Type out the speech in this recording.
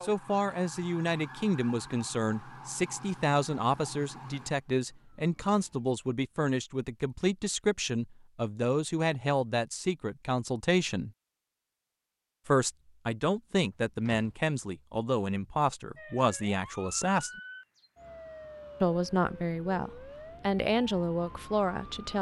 So far as the United Kingdom was concerned, 60,000 officers, detectives, and constables would be furnished with a complete description of those who had held that secret consultation. First, I don't think that the man Kemsley, although an imposter, was the actual assassin. Was not very well, and Angela woke Flora to tell